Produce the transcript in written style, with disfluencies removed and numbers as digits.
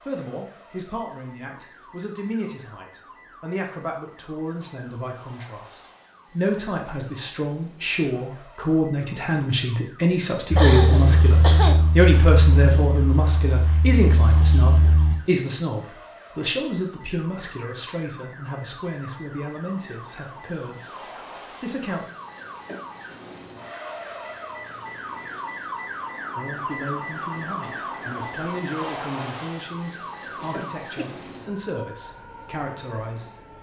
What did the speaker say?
Furthermore, his partner in the act was of diminutive height, and the acrobat looked tall and slender by contrast. No type has this strong, sure, coordinated hand machine to any such degree as the muscular. The only person, therefore, whom the muscular is inclined to snub is the snob. The shoulders of the pure muscular are straighter and have a squareness where the alimentives have curves. This account below medium height, and with plain and durable things and furnishings, architecture and service characterise